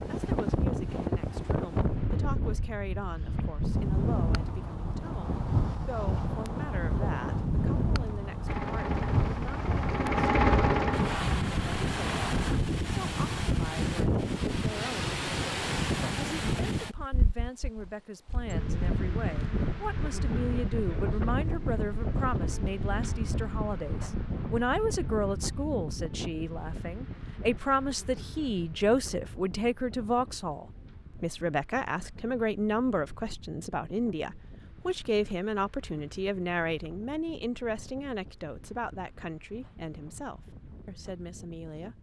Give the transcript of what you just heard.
As there was music in the next room, the talk was carried on, of course, in a low and becoming tone, though, for the matter of that, the couple in the next apartment was not so occupied with their own. As he bent upon advancing Rebecca's plans in every way, what must Amelia do but remind her brother of a promise made last Easter holidays? "When I was a girl at school," said she, laughing, "a promise that he, Joseph, would take her to Vauxhall." Miss Rebecca asked him a great number of questions about India, which gave him an opportunity of narrating many interesting anecdotes about that country and himself. "Said Miss Amelia,